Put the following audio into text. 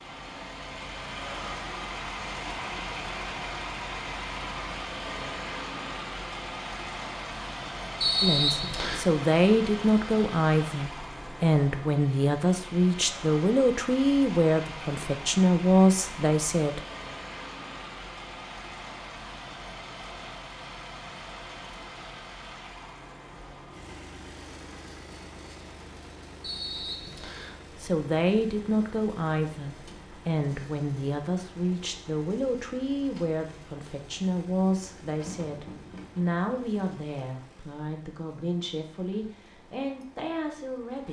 So they did not go either, and when the others reached the willow tree where the confectioner was, they said, So they did not go either, and when the others reached the willow tree where the confectioner was, they said, "Now we are there," cried the goblin cheerfully, "and there's a rabbit